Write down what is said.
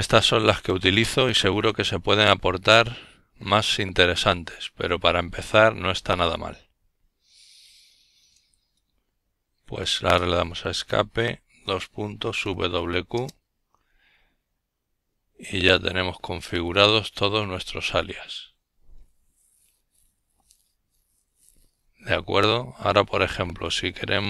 Estas son las que utilizo y seguro que se pueden aportar más interesantes, pero para empezar no está nada mal. Pues ahora le damos a escape, .wq y ya tenemos configurados todos nuestros alias. De acuerdo, ahora por ejemplo si queremos